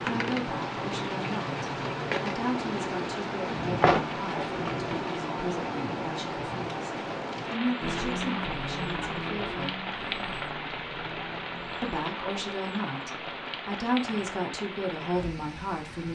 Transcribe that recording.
However, which they are not, the downtown is about 2 billion higher than the topics of music and production fees, and yet this chasing connection needs to be fearful. Back, or should I not? I doubt he has got too good a hold in my heart for me